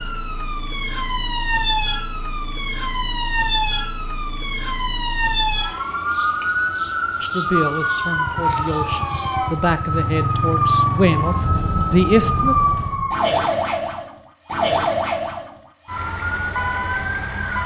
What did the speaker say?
The bill is turned toward the ocean, the back of the head towards Weymouth, the isthmus.